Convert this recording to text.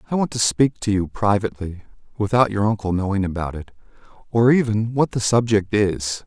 I want to speak to you privately, without your uncle knowing about it, or even what the subject is.